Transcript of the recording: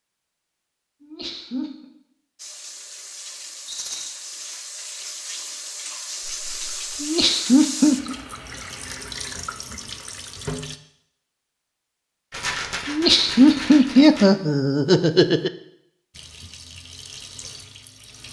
(no speech)